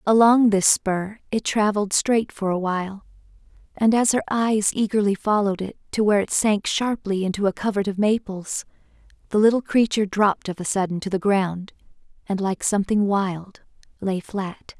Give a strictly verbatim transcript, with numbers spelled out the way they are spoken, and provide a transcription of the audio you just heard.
Along this spur it traveled straight for a while, and as her eyes eagerly followed it to where it sank sharply into a covert of maples, the little creature dropped of a sudden to the ground, and like something wild, lay flat.